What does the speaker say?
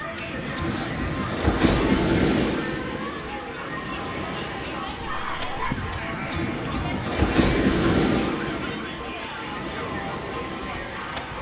(no speech)